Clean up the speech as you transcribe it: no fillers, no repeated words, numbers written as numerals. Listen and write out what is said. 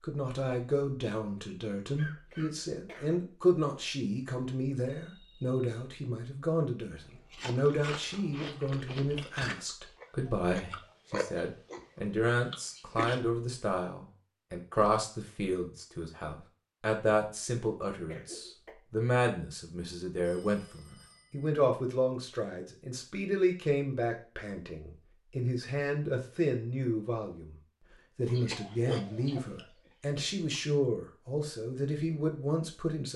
Could not I go down to Durton, he had said, and could not she come to me there? No doubt he might have gone to Durton, and no doubt she would have gone to him if asked. "Goodbye," she said, and Durrance climbed over the stile and crossed the fields to his house. At that simple utterance, the madness of Mrs. Adair went from her. He went off with long strides, and speedily came back panting, in his hand a thin new volume. That he must again leave her, and she was sure also that if he would once put himself